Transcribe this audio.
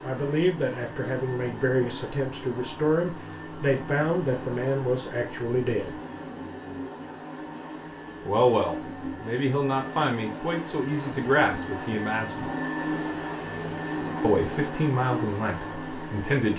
I believe that after having made various attempts to restore him, they found that the man was actually dead. Well, well. Maybe he'll not find me quite so easy to grasp as he imagined. Away 15 miles in length, intended